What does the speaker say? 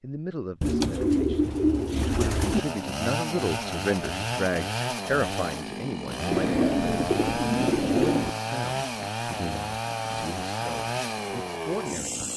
In the middle of this meditation, he contributed not a little to render his rags terrifying to anyone who might have heard the sound to his skull. An extraordinary